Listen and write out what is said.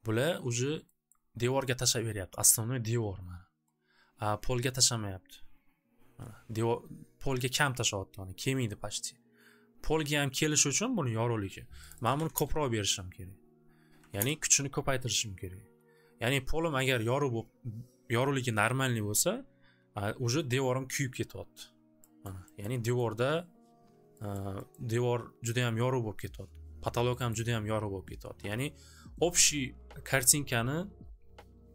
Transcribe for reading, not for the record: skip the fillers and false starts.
Bular уже devorga tashlab beryapti. Основной devor mana. Polga tashlamayapti. Devor polga kam tashlayapti, mana kelmaydi почти. Polga ham kelish uchun buni yorug'ligi. Men buni ko'proq berishim kerak. Ya'ni kuchini ko'paytirishim kerak. Ya'ni polim agar yorug'ligi normalniy bo'lsa, уже devorim kuyib ketyapti. Mana, ya'ni devor juda ham yorug' bo'lib ketyapti. Patolog ham juda ham yorug' bo'lib ketyapti. Ya'ni общий kartinkani